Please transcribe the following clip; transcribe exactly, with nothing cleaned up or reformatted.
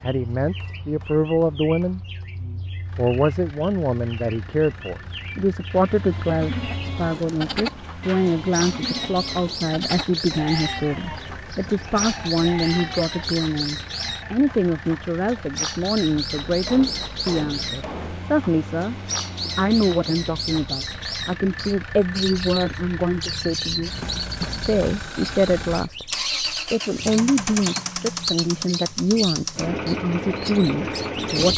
Had he meant the approval of the women? Or was it one woman that he cared for? It is a quarter to twelve, Spargo noticed, throwing a glance at the clock outside as he began his story. It was past one when he brought it to an end. "Anything of Mister Elphick this morning, Mister Brayton?" he answered. "Certainly, sir. I know what I'm talking about. I can prove every word I'm going to say to you." "Say," he said at last, "it will only be in strict condition that you answer, and answer truly, what